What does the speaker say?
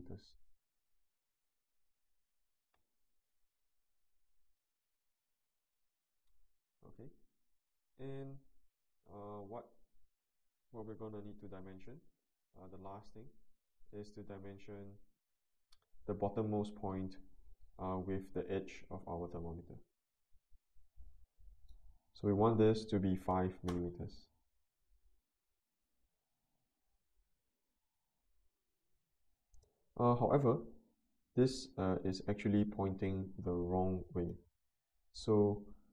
this. Okay, and what we're going to need to dimension, the last thing is to dimension the bottommost point with the edge of our thermometer. So we want this to be 5 millimeters. However, this is actually pointing the wrong way. So